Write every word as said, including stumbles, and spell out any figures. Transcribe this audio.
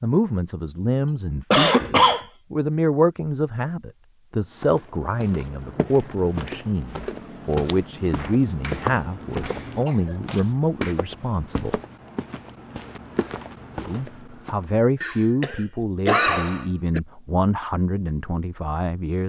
The movements of his limbs and features were the mere workings of habit, the self-grinding of the corporal machine, for which his reasoning half was only remotely responsible. How very few people live to be even one hundred and twenty-five years